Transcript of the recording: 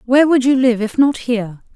Where would you live if not here?